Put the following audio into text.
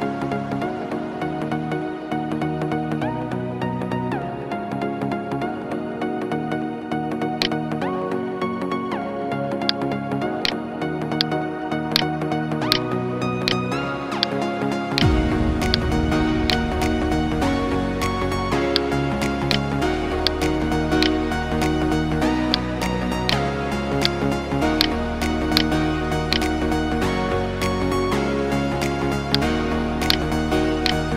(no speech)